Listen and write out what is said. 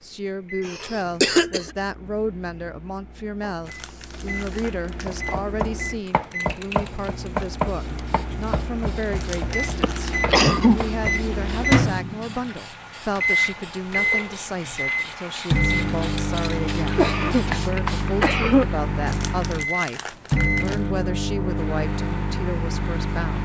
Sieur Boulatruelle was that road mender of Montfermeil whom the reader has already seen in the gloomy parts of this book, not from a very great distance, for he had neither haversack nor bundle, felt that she could do nothing decisive until she had seen Baldassarre again, learned the full truth about that other wife, learned whether she were the wife to whom Tito was first bound.